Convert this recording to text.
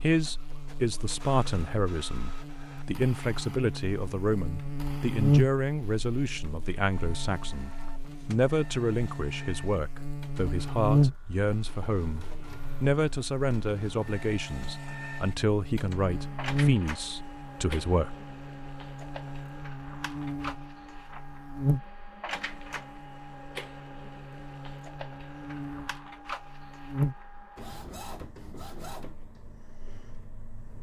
His is the Spartan heroism, the inflexibility of the Roman, the enduring resolution of the Anglo-Saxon, never to relinquish his work, though his heart yearns for home, never to surrender his obligations until he can write finis to his work.